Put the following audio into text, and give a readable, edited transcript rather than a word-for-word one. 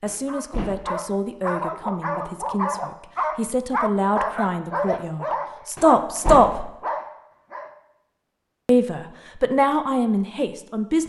As soon as Corvetto saw the ogre coming with his kinsfolk, he set up a loud cry in the courtyard. "Stop! Stop!" "But now I am in haste, on business."